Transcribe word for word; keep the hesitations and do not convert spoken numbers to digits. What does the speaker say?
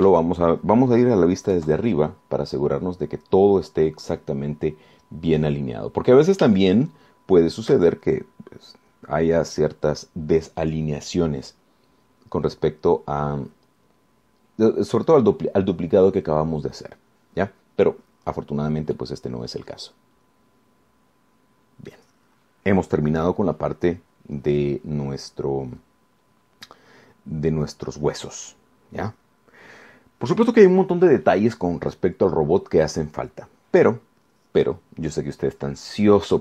Vamos a, vamos a ir a la vista desde arriba para asegurarnos de que todo esté exactamente bien alineado. Porque a veces también puede suceder que pues, haya ciertas desalineaciones con respecto a, sobre todo al, dupli, al duplicado que acabamos de hacer, ¿ya? Pero afortunadamente pues este no es el caso. Bien, hemos terminado con la parte de, nuestro, de nuestros huesos, ¿ya? Por supuesto que hay un montón de detalles con respecto al robot que hacen falta, pero, pero, yo sé que usted está ansioso